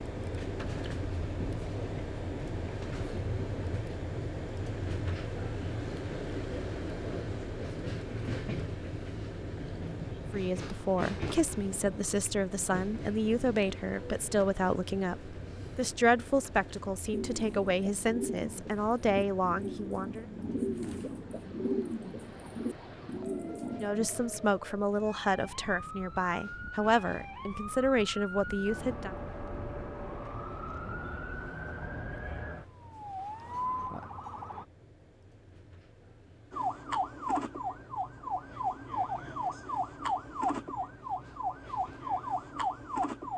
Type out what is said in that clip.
Free as before. "Kiss me," said the sister of the sun, and the youth obeyed her, but still without looking up. This dreadful spectacle seemed to take away his senses, and all day long he wandered. He noticed some smoke from a little hut of turf nearby. However, in consideration of what the youth had done,